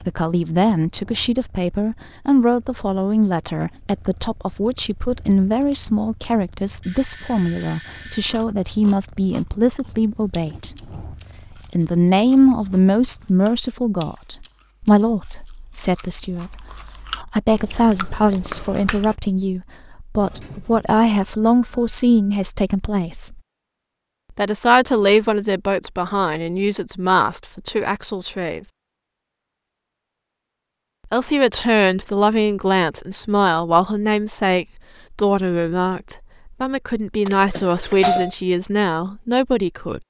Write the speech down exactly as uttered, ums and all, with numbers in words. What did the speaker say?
The Caliph then took a sheet of paper and wrote the following letter, at the top of which he put in very small characters this formula, to show that he must be implicitly obeyed: "In the name of the most merciful God." "My lord," said the steward, "I beg a thousand pardons for interrupting you, but what I have long foreseen has taken place." They decided to leave one of their boats behind and use its mast for two axle trees. Elsie returned the loving glance and smile, while her namesake daughter remarked, "Mamma couldn't be nicer or sweeter than she is now. Nobody could."